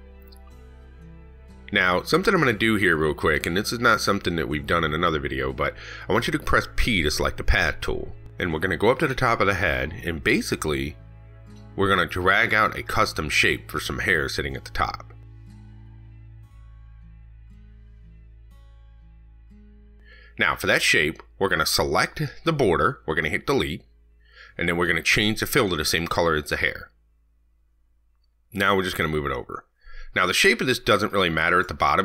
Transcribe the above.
Now, something I'm going to do here real quick, and this is not something that we've done in another video, but I want you to press P to select the path tool. And we're going to go up to the top of the head, and basically, we're going to drag out a custom shape for some hair sitting at the top. Now, for that shape, we're going to select the border, we're going to hit delete, and then we're going to change the fill to the same color as the hair. Now we're just going to move it over. Now the shape of this doesn't really matter at the bottom